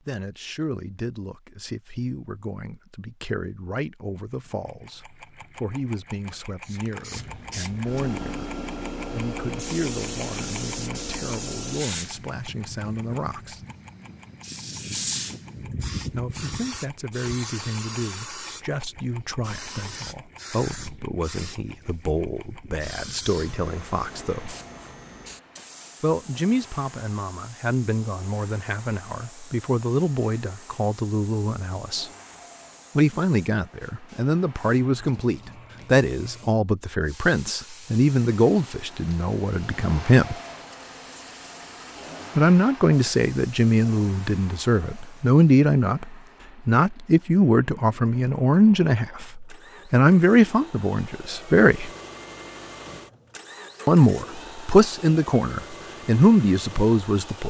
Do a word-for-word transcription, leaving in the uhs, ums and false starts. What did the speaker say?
Then it surely did look as if he were going to be carried right over the falls, for he was being swept nearer and more nearer, and he could hear the water making a terrible roaring, splashing sound on the rocks. Now, if you think that's a very easy thing to do, just you try it, that's all. Oh, but wasn't he the bold, bad, storytelling fox, though? Well, Jimmy's papa and mama hadn't been gone more than half an hour before the little boy duck called to Lulu and Alice. Well, he finally got there, and then the party was complete. That is, all but the fairy prince, and even the goldfish didn't know what had become of him. But I'm not going to say that Jimmy and Lulu didn't deserve it. No, indeed, I'm not. Not if you were to offer me an orange and a half. And I'm very fond of oranges, very. One more. Puss in the corner. And whom do you suppose was the puss?